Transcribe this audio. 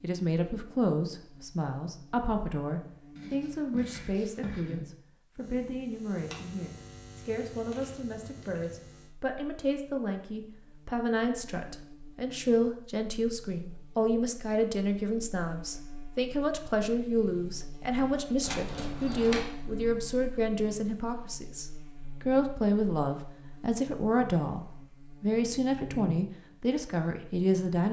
It is made up of clothes, smiles, a pompadour, things of which space and prudence forbid the enumeration here. Scarce one of us domestic birds but imitates the lanky pavonine strut and shrill genteel scream. O you misguided dinner giving Snobs! Think how much pleasure you lose, and how much mischief you do with your absurd grandeurs and hypocrisies. Girls play with love as if it were a doll. Very soon after 20 they discover it is a dynamo.